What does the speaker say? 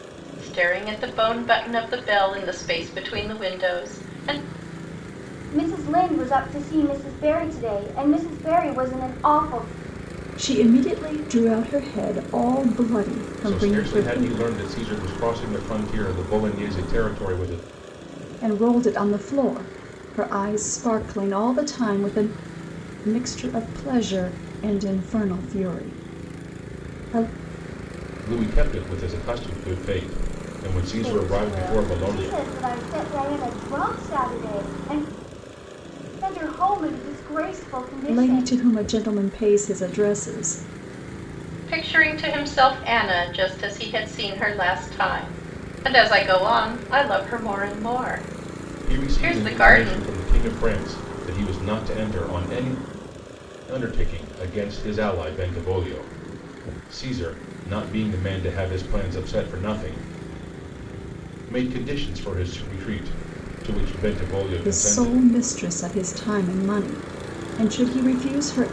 staring at the bone button of the bell in the space between the windows, and Mrs. Lynde was up to see Mrs. Barry today, and Mrs. Barry was in an awful... She immediately drew out her head, all bloody. So scarcely had he learned that Caesar was crossing the frontier of the Bolognese territory with it, and rolled it on the floor, her eyes sparkling all the time with a mixture of pleasure and infernal fury. Louis kept it with his accustomed good faith, and when Caesar arrived before Bologna... She says that I set Diana drunk Saturday, and sent her home in a disgraceful condition. Lady to whom a gentleman pays his addresses. Picturing to himself Anna just as he had seen her last time. And as I go on, I love her more and more. He received an invitation from the King of France that he was not to enter on any undertaking against his ally Bentivoglio. Caesar, not being the man to have his plans upset for nothing, made conditions for his retreat, to which Bentivoglio consented. The sole mistress of his time and money, and should he refuse her